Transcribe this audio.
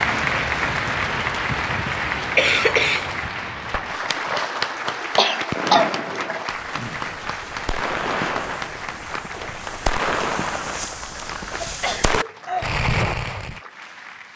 (no speech)